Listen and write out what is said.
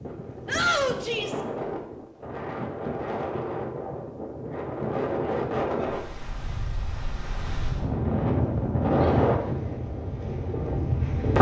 Oh, jeez!